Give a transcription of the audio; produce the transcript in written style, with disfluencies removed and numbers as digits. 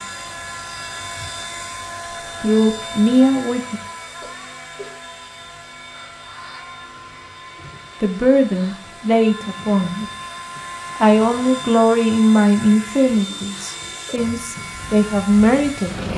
You kneel with the burden laid upon me. I only glory in my infirmities, since they have merited